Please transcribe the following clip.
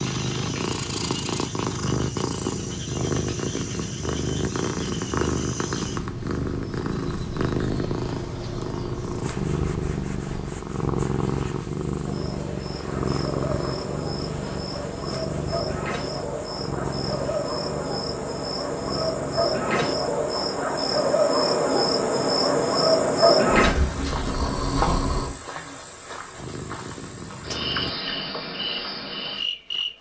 (no speech)